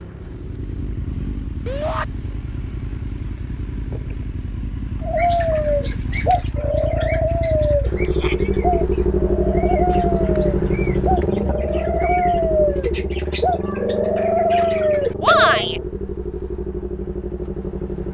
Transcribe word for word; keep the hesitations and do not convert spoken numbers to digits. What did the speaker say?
(no speech)